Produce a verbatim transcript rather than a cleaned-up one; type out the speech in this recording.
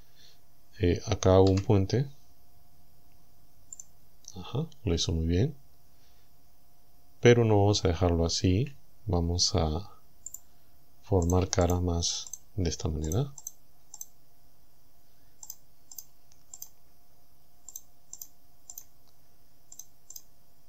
Eh, acá hago un puente. Ajá, lo hizo muy bien. Pero no vamos a dejarlo así. Vamos a formar caras más de esta manera.